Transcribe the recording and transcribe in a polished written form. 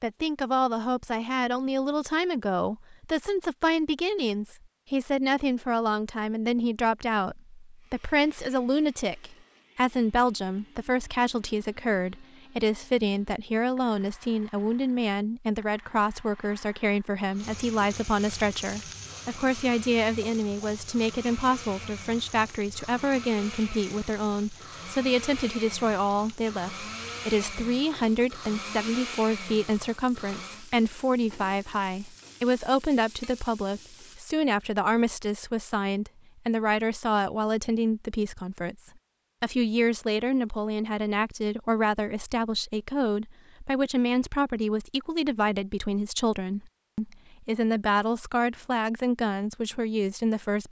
But think of all the hopes I had only a little time ago, the sense of fine beginnings." He said nothing for a long time, and then he dropped out. "The Prince is a lunatic." As in Belgium the first casualties occurred, it is fitting that here alone is seen a wounded man and the Red Cross workers are caring for him as he lies upon a stretcher. Of course the idea of the enemy was to make it impossible for French factories to ever again compete with their own, so they attempted to destroy all they left. It is 374 feet in circumference and 45 high. It was opened up to the public soon after the armistice was signed, and the writer saw it while attending the peace conference. A few years later Napoleon had enacted, or rather established, a code by which a man's property was equally divided between his children. Is in the battle-scarred flags and guns which were used in the first